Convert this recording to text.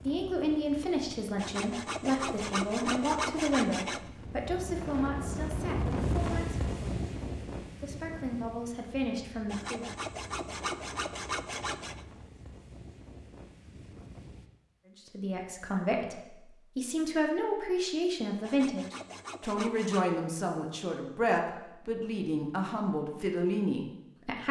The Anglo-Indian finished his luncheon, left the table, and walked to the window, but Joseph Wilmot still sat with a full ice before him. The sparkling bubbles had vanished from the pool. To the ex-convict, he seemed to have no appreciation of the vintage. Tony rejoined them somewhat short of breath, but leading a humbled Fidolini.